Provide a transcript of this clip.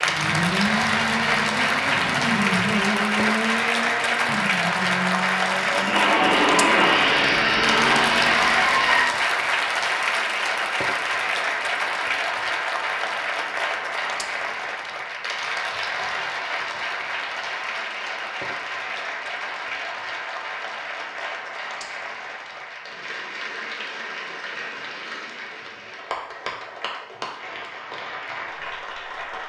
(no speech)